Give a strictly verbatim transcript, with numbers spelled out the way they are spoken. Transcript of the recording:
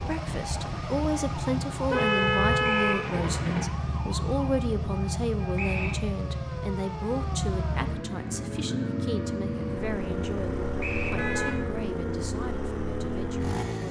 Breakfast, always a plentiful and inviting meal at Roselands, was already upon the table when they returned, and they brought to an appetite sufficiently keen to make it very enjoyable, but too grave and decided for her to venture.